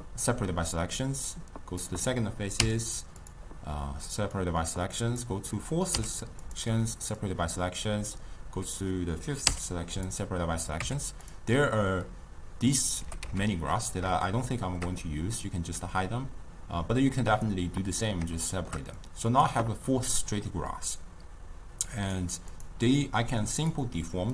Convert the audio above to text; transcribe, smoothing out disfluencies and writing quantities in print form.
separated by selections, go to the second of bases, separated by selections, go to fourth sections, separated by selections, go to the fifth selection, separated by selections. There are these many graphs that I don't think I'm going to use. You can just hide them, but you can definitely do the same and just separate them. So now I have a 4 straight graphs, and I can simply deform